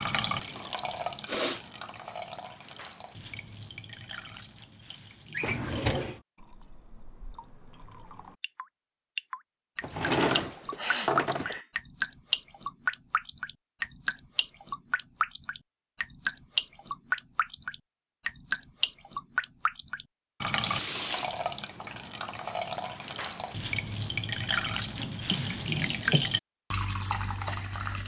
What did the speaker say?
(no speech)